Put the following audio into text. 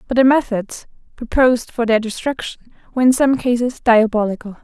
but the methods proposed for their destruction were in some cases diabolical.